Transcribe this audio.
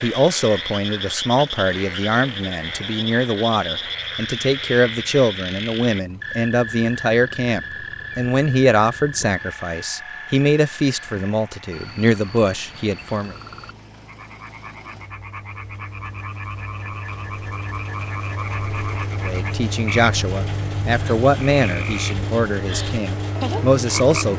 He also appointed a small party of the armed men to be near the water, and to take care of the children and the women, and of the entire camp. And when he had offered sacrifice, he made a feast for the multitude, near the bush he had formerly. Teaching Joshua after what manner he should order his camp. Moses also